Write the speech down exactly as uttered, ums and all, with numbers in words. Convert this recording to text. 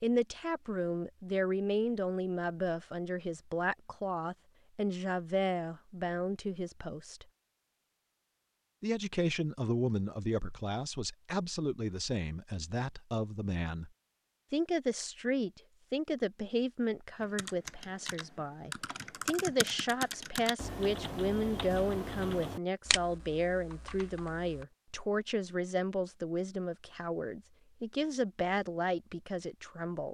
In the tap room there remained only Mabeuf under his black cloth and Javert bound to his post. The education of the woman of the upper class was absolutely the same as that of the man. Think of the street. Think of the pavement covered with passers-by. Think of the shops past which women go and come with necks all bare and through the mire. Torches resembles the wisdom of cowards. It gives a bad light because it trembles.